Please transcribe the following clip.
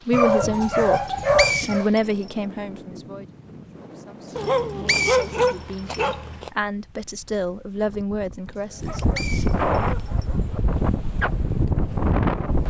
We were his only thought, and whenever he came home from his voyage of some sort of more places we'd been to, and, better still, of loving words and caresses.